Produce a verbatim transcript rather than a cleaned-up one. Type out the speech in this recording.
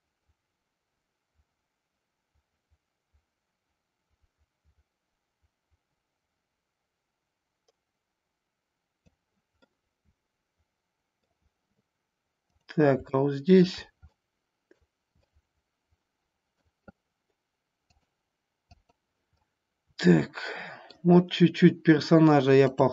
Так, а вот здесь так, вот чуть-чуть персонажа я похож.